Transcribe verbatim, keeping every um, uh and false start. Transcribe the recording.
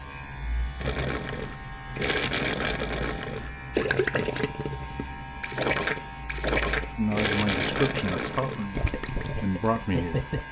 No, my description of Scotland and brought me here.